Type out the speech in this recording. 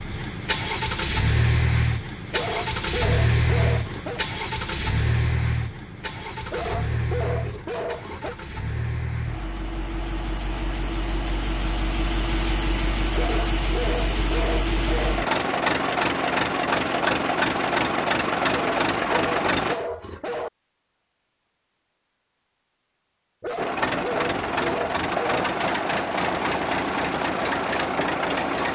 (no speech)